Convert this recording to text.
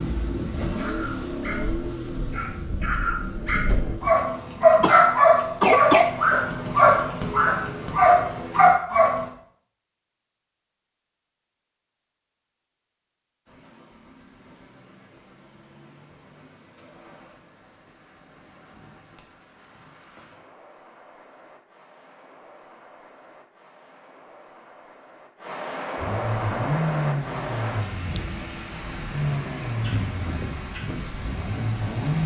(no speech)